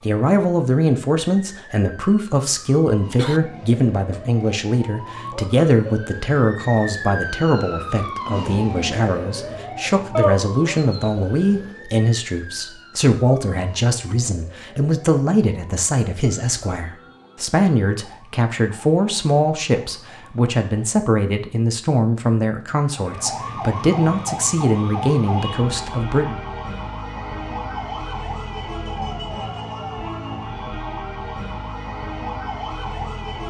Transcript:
The arrival of the reinforcements and the proof of skill and vigor given by the English leader, together with the terror caused by the terrible effect of the English arrows, shook the resolution of Don Louis and his troops. Sir Walter had just risen and was delighted at the sight of his esquire. Spaniards captured 4 small ships which had been separated in the storm from their consorts, but did not succeed in regaining the coast of Britain.